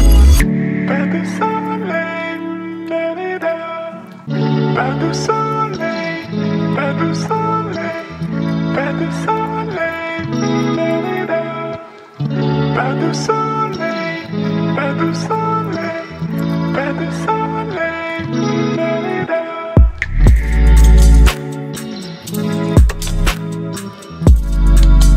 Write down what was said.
Pas de soleil, pas de soleil, pas de soleil, pas de soleil, pas de soleil, pas de soleil, pas de soleil.